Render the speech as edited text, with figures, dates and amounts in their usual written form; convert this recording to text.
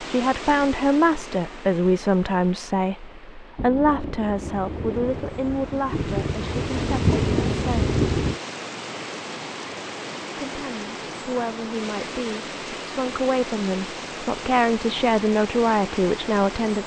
She had found her master, as we sometimes say, and laughed to herself with a little inward laughter as she confessed it was so. Companion, whoever he might be, slunk away from him, not caring to share the notoriety which now attended